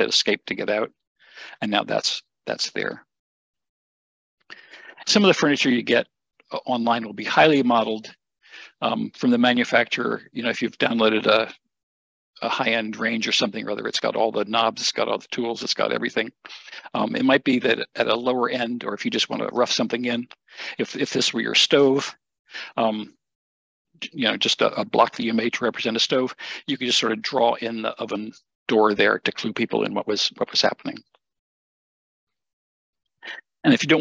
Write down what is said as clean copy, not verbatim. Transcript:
hit escape to get out. And now that's there. Some of the furniture you get online will be highly modeled from the manufacturer. You know, if you've downloaded a high-end range or something or other, it's got all the knobs, it's got all the tools, it's got everything. It might be that at a lower end, or if you just want to rough something in, if this were your stove, you know, just a block that you made to represent a stove, you could just sort of draw in the oven door there to clue people in what was happening. And if you don't